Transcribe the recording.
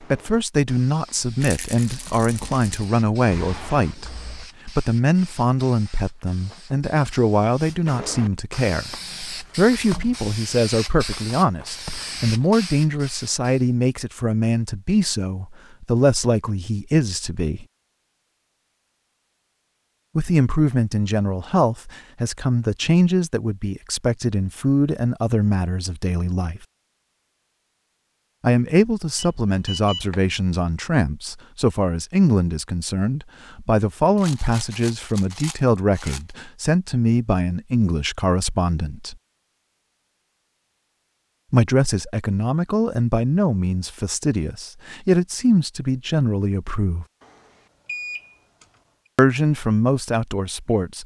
At first they do not submit and are inclined to run away or fight. But the men fondle and pet them, and after a while they do not seem to care. Very few people, he says, are perfectly honest, and the more dangerous society makes it for a man to be so, the less likely he is to be. With the improvement in general health has come the changes that would be expected in food and other matters of daily life. I am able to supplement his observations on tramps, so far as England is concerned, by the following passages from a detailed record sent to me by an English correspondent. My dress is economical and by no means fastidious, yet it seems to be generally approved. Aversion from most outdoor sports